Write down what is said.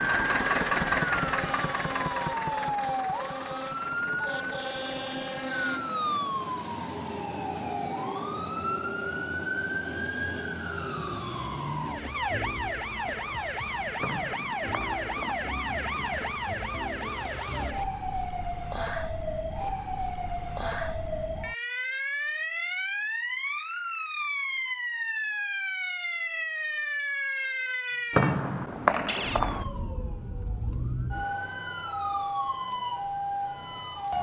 (no speech)